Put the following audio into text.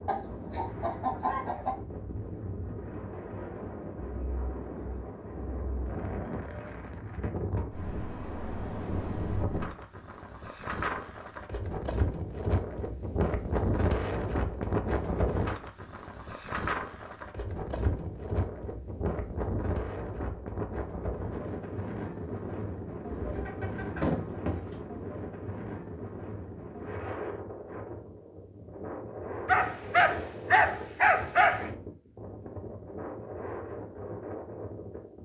(no speech)